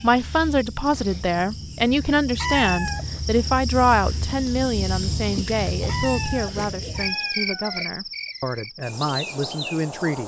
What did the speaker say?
My funds are deposited there, and you can understand that if I draw out 10 million on the same day, it will appear rather strange to the governor." And might listen to entreaties.